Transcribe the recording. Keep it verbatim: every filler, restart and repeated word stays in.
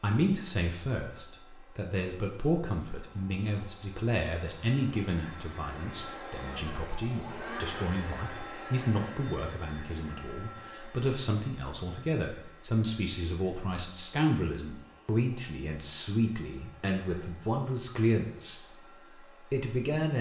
I mean to say, first, that there is but poor comfort in being able to declare that any given act of violence, damaging property or destroying life, is not the work of anarchism at all, but of something else altogether, some species of authorized scoundrelism. Quaintly and sweetly, and with wondrous clearness, it began